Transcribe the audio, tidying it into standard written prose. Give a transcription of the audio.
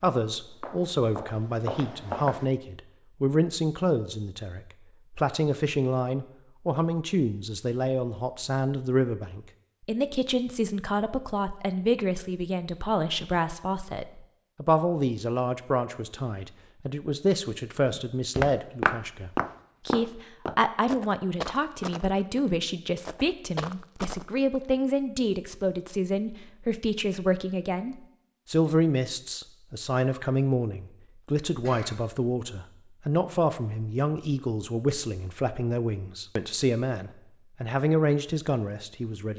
Others, also overcome by the heat and half-naked, were rinsing clothes in the Terek, plaiting a fishing line, or humming tunes as they lay on the hot sand of the river bank. In the kitchen, Susan caught up a cloth and vigorously began to polish a brass faucet. Above all these a large branch was tied, and it was this which had first misled Lukashka. Keith, I don't want you to talk to me, but I do wish you'd just speak to me. Disagreeable things indeed, exploded Susan, her features working again. Silvery mists, a sign of coming morning, glittered white above the water, and not far from him young eagles were whistling and flapping their wings. He went to see a man, and having arranged his gun rest, he was ready